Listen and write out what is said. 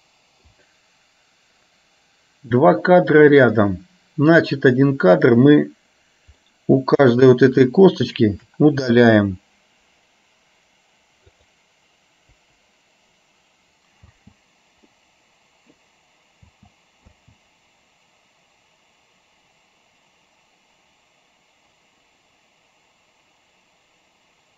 Два кадра рядом. Значит, один кадр мы у каждой вот этой косточки удаляем.